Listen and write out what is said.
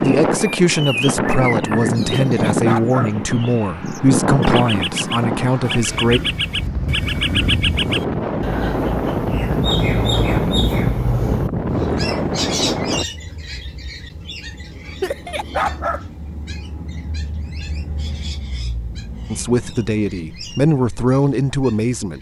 The execution of this prelate was intended as a warning to more, whose compliance, on account of his great with the deity, men were thrown into amazement.